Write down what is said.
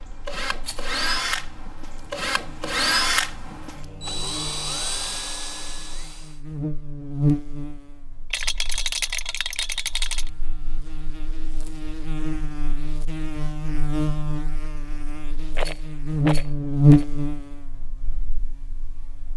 (no speech)